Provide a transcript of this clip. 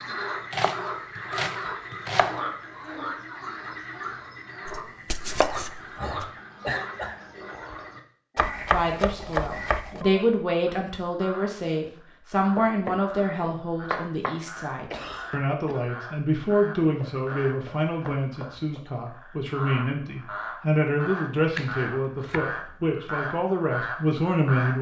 cried the squirrel. They would wait until they were safe, somewhere in one of their hellholes on the east side. Turn out the lights, and before doing so gave a final glance at Sue's cot, which remained empty, and at her little dressing table at the foot, which, like all the rest, was ornamented